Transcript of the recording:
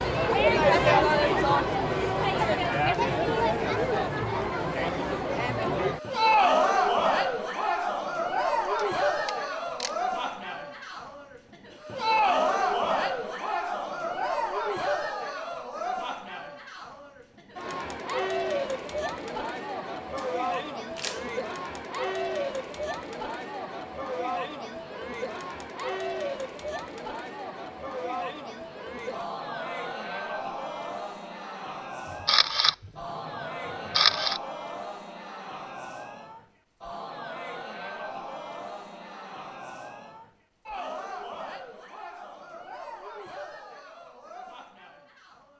(no speech)